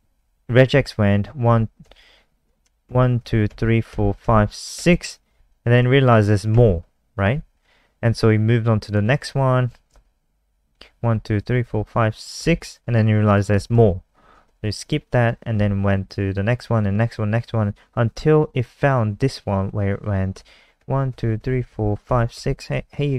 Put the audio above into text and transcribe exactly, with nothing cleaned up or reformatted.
regex went one, one, two, three, four, five, six, and then realized there's more, right? And so he moved on to the next one. One, two, three, four, five, six, and then you realize there's more. So you skip that and then went to the next one and next one, next one, until it found this one where it went one, two, three, four, five, six. Hey, hey,